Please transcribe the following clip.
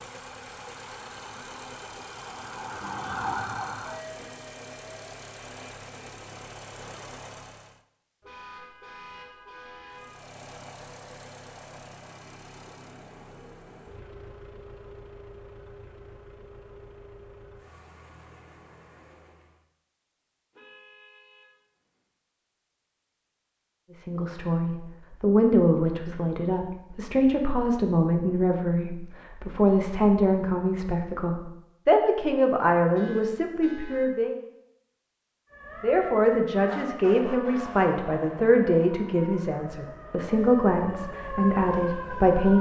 A single story, the window of which was lighted up. The stranger paused a moment in reverie before this tender and calming spectacle. Then the King of Ireland was simply purveyed. Therefore the judges gave him respite by the third day to give his answer. A single glance, and added, by pain